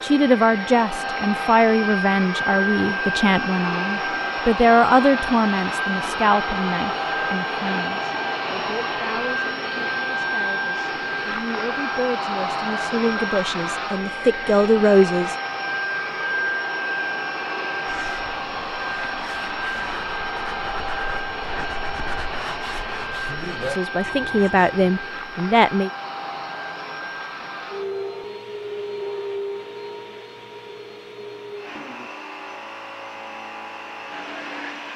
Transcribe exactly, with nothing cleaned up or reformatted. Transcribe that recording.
Cheated of our jest and fiery revenge are we, the chant went on. But there are other torments than the scalp and knife and the flames. The great flowers of the purple asparagus, and knew every bird's nest in the syringa bushes and the thick guelder roses. By thinking about them, and that made